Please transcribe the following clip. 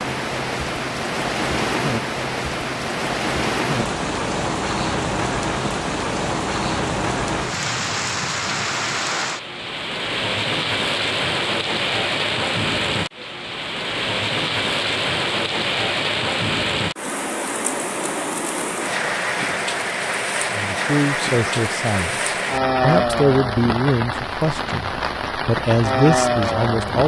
Social science. Perhaps there would be room for question, but as this is almost always